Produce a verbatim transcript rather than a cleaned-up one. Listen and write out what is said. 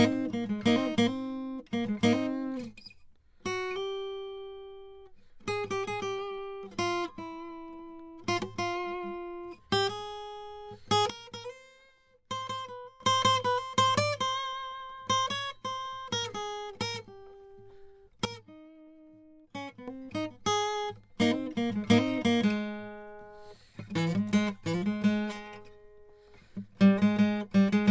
(no speech)